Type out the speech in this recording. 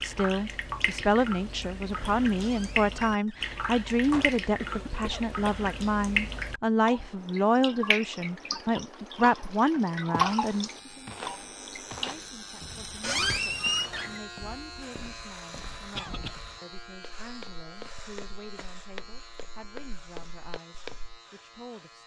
Still, the spell of nature was upon me, and for a time I dreamed that a depth of passionate love like mine, a life of loyal devotion, might wrap one man round and make one Peyton smile another, because Angela, who was waiting on table, had rings round her eyes, which told of